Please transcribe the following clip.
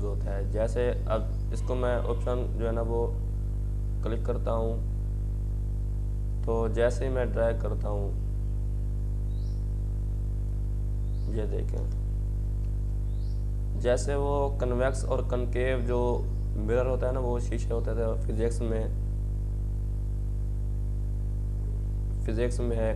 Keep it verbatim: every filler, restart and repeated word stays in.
होता है। जैसे अब इसको मैं ऑप्शन जो है ना वो क्लिक करता हूँ, तो जैसे ही मैं ड्रैग करता हूँ, ये देखें जैसे वो कन्वेक्स और कनकेव जो मिरर होता है ना, वो शीशे होते थे फिजिक्स में फिजिक्स में है